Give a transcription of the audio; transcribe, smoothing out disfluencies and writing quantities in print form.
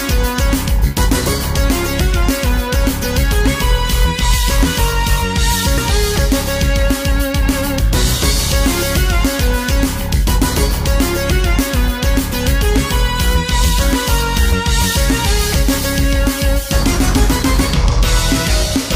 (no speech)